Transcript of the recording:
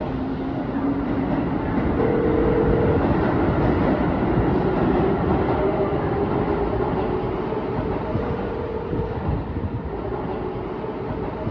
(no speech)